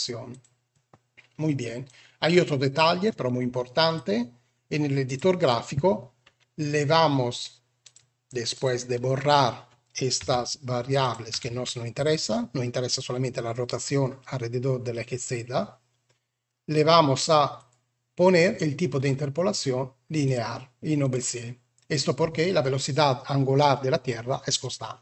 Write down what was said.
Muy bien. Hay otro detalle, pero muy importante. En el editor gráfico le vamos, después de borrar estas variables que no nos interesan, nos interesa solamente la rotación alrededor del eje Z, le vamos a poner el tipo de interpolación lineal, INO-Bézier. Esto porque la velocidad angular de la Tierra es constante.